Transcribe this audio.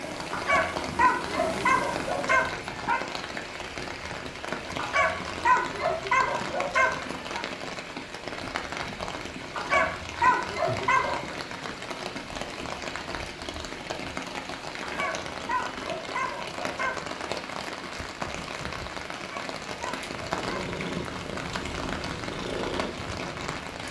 (no speech)